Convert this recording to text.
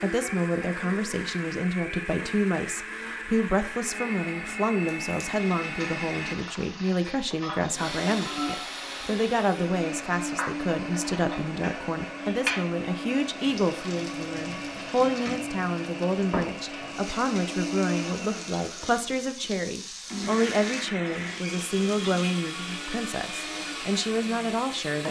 At this moment, their conversation was interrupted by 2 mice, who, breathless from running, flung themselves headlong through the hole into the tree, nearly crushing the grasshopper and the cricket, though they got out of the way as fast as they could and stood up in a dark corner. At this moment, a huge eagle flew into the room, holding in its talons a golden branch, upon which were growing what looked like clusters of cherries. Only every cherry was a single glowing princess, and she was not at all sure that